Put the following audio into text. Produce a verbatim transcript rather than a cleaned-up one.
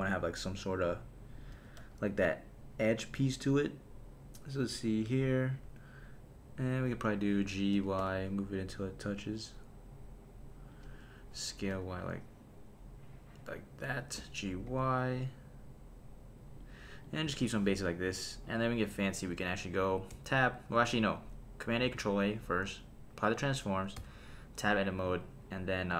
want to have like some sort of like that edge piece to it. So let's see here, and we can probably do G Y, move it until it touches. Scale Y like like that, G Y, and just keep some basic like this. And then we get fancy. We can actually go tab. Well, actually no, Command A, Control A first. Apply the transforms, tab edit mode, and then uh,